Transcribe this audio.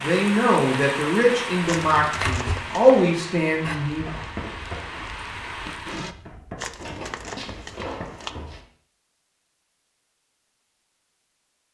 They know that the rich in democracy always stand in need.